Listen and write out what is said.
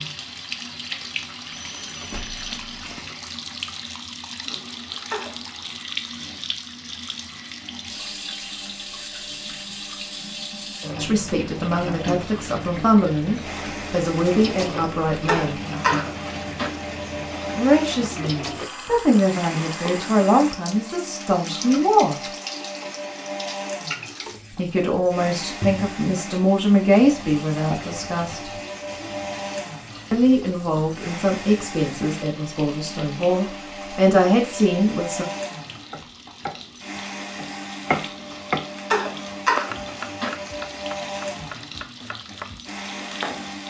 Respected among the Catholics of Northumberland as a worthy and upright man. Graciously, nothing that I had heard for a long time has astonished me more. He could almost think of Mr. Mortimer Gaisby without disgust. Really involved in some expenses at Osbaldistone Hall, and I had seen with some